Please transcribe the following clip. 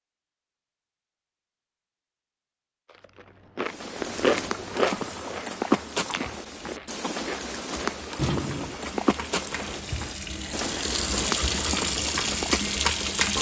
(no speech)